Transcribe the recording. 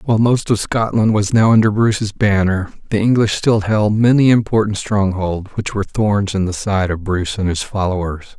While most of Scotland was now under Bruce's banner, the English still held many important strongholds which were thorns in the side of Bruce and his followers.